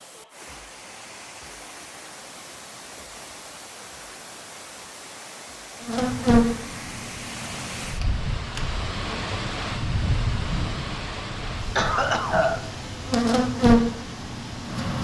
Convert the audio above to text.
(no speech)